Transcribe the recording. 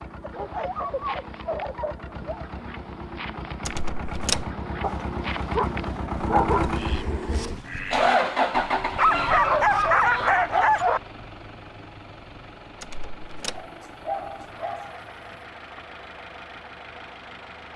(no speech)